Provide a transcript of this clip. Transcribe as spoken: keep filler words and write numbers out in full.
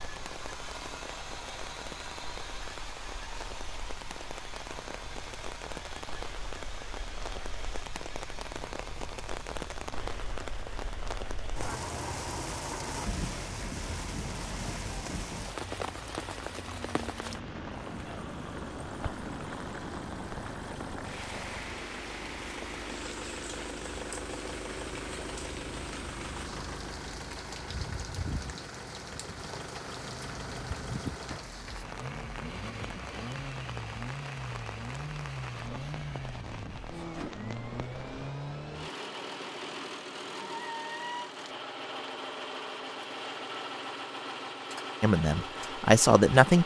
Them. I saw that nothing